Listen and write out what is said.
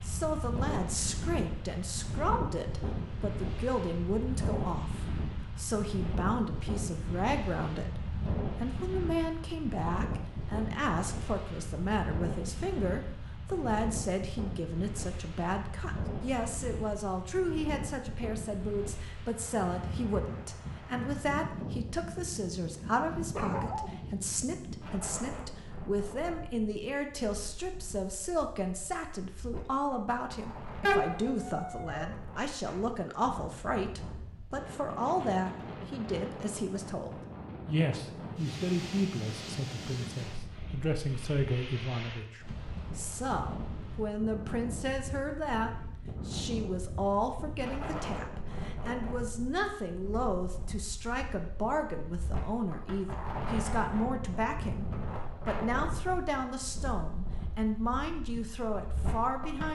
So the lad scraped and scrubbed it, but the gilding wouldn't go off. So he bound a piece of rag round it, and when the man came back and asked what was the matter with his finger, the lad said he'd given it such a bad cut. Yes, it was all true he had such a pair, said Boots, but sell it he wouldn't. And with that, he took the scissors out of his pocket and snipped with them in the air till strips of silk and satin flew all about him. If I do, thought the lad, I shall look an awful fright. But for all that, he did as he was told. Yes, he's very heedless, said the princess, addressing Sergei Ivanovich. So, when the princess heard that, she was all for getting the tap, and was nothing loath to strike a bargain with the owner either. He's got more to back him. But now throw down the stone, and mind you throw it far behind